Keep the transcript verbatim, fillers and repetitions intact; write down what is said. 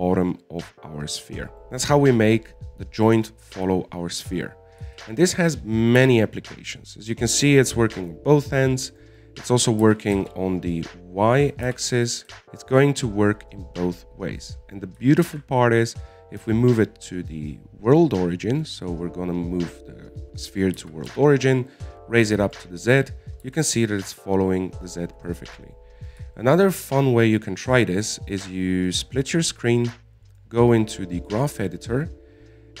bottom of our sphere. That's how we make the joint follow our sphere. And this has many applications. As you can see, it's working on both ends. It's also working on the y-axis. It's going to work in both ways. And the beautiful part is, if we move it to the world origin, so we're going to move the sphere to world origin, raise it up to the Z, you can see that it's following the Z perfectly. Another fun way you can try this is you split your screen, go into the graph editor,